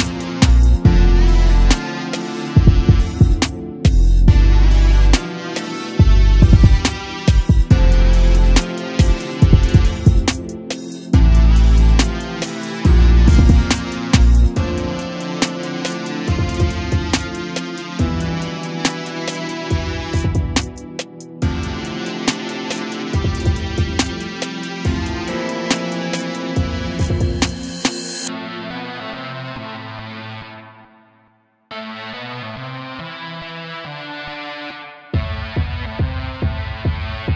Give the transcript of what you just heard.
(no speech)